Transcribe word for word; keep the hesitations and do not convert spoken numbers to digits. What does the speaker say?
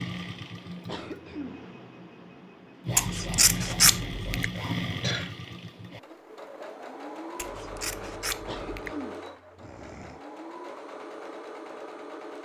(no speech)